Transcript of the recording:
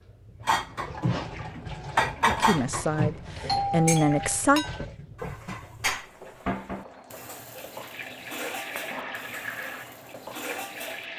Put him aside, and in an excitement,